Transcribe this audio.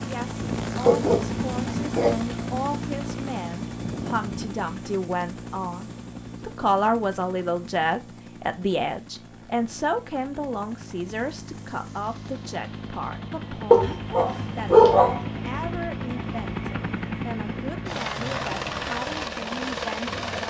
Yes, all his forces and all his men, Humpty Dumpty went on. The collar was a little jagged at the edge, and so came the long scissors to cut off the jagged part. The pony that was ever invented, and a good many that hadn't been invented